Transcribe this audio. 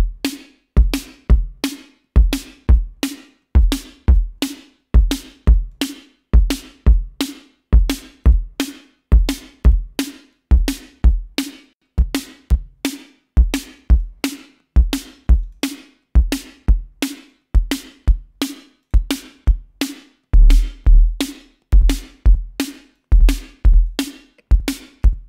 (no speech)